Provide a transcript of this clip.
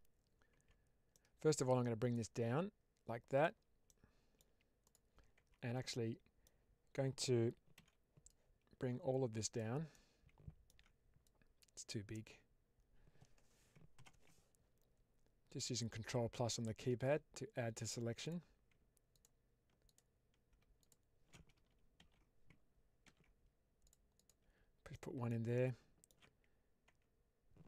First of all, I'm going to bring this down like that, and actually going to bring all of this down. It's too big. Just using Control+ on the keypad to add to selection. Just put one in there.